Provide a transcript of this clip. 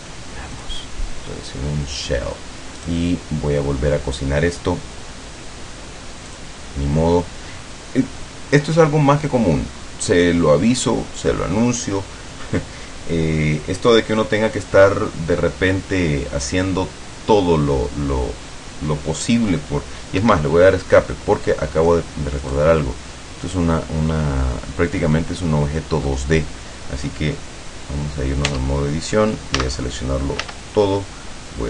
Veamos, selecciono un shell y voy a volver a cocinar esto. Ni modo. Esto es algo más que común. Se lo aviso, se lo anuncio. Esto de que uno tenga que estar de repente haciendo todo lo posible y es más, le voy a dar escape porque acabo de recordar algo. Esto es prácticamente es un objeto 2D, así que vamos a irnos al modo edición, voy a seleccionarlo todo, voy